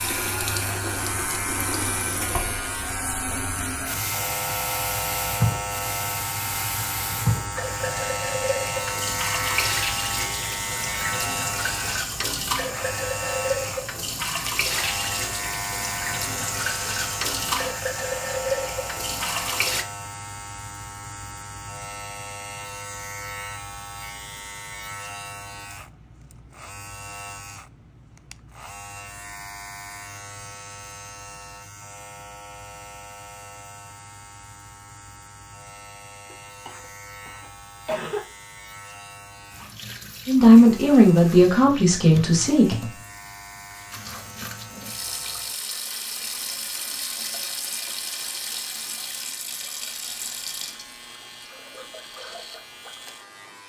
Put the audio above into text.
Diamond earring that the accomplice came to seek.